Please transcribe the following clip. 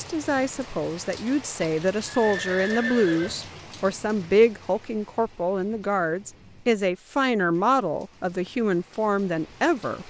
Just as I suppose that you'd say that a soldier in the Blues, or some big hulking corporal in the Guards, is a finer model of the human form than ever